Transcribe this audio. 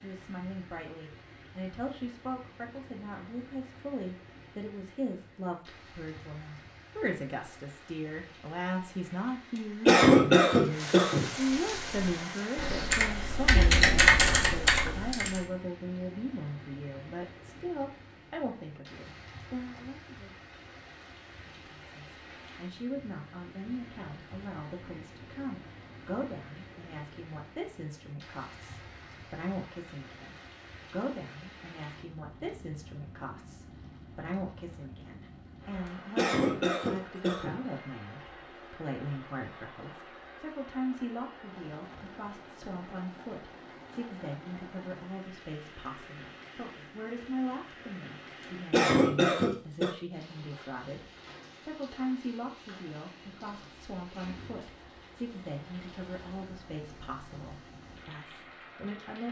She was smiling brightly, and until she spoke, Freckles had not realized fully that it was his loved Bird's land. "Where is Augustus, dear? Alas, he's not here. Yes, said the Emperor. There are so many Augustuses that I don't know whether there will be one for you, but still, I will think of you." "There are lots of and she would not on any account allow the Prince to come. "Go down and ask him what this instrument costs." "But I won't kiss him again." "Go down and ask him what this instrument costs." "But I won't kiss him again." "And what do you have to be proud of, ma'am?" politely inquired Freckles. Several times he locked her wheel and crossed the swamp on foot, zigzagging to cover all the space possible. "But where does my latch come in?" began Emily, as if she had been defrauded. Several times he locked the wheel and crossed the swamp on foot, zigzagging to cover all the space possible. "Yes, and